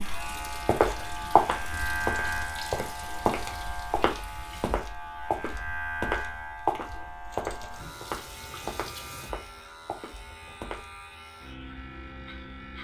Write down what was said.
(no speech)